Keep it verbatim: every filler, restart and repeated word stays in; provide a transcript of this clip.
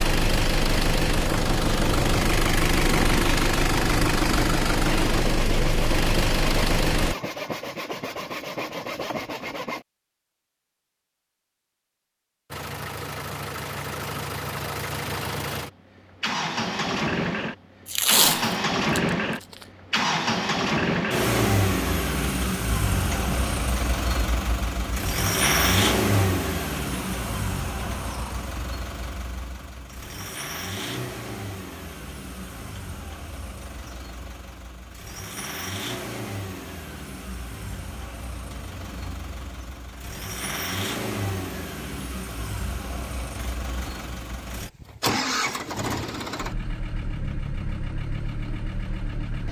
(no speech)